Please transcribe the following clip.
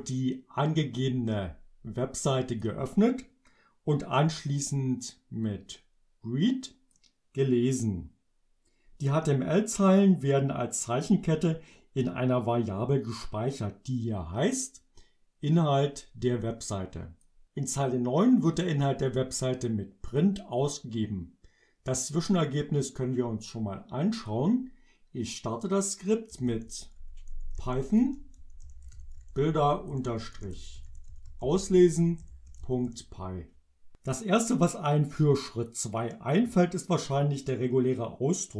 die angegebene Webseite geöffnet und anschließend mit Read gelesen. Die HTML-Zeilen werden als Zeichenkette in einer Variable gespeichert, die hier heißt Inhalt der Webseite. In Zeile 9 wird der Inhalt der Webseite mit Print ausgegeben. Das Zwischenergebnis können wir uns schon mal anschauen. Ich starte das Skript mit Python Bilder-auslesen.py. Das erste, was einem für Schritt 2 einfällt, ist wahrscheinlich der reguläre Ausdruck.